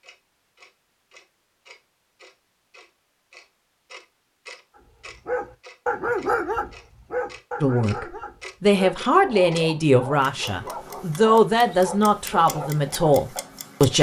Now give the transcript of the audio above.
They have hardly any idea of Russia, though that does not trouble them at all.